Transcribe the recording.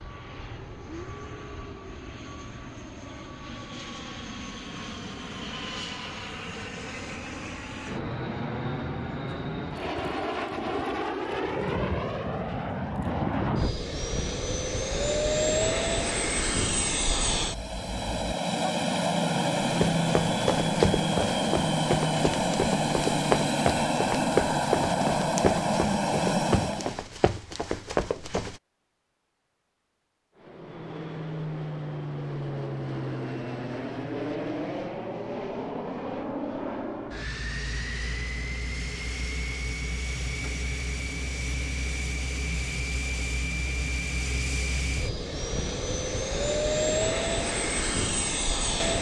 (no speech)